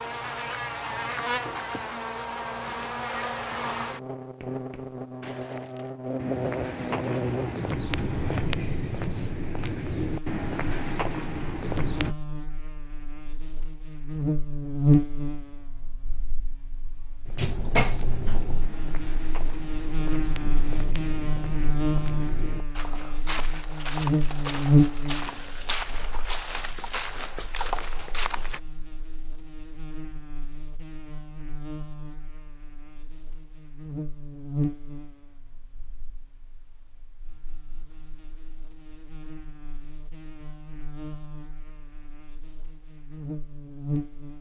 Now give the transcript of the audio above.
(no speech)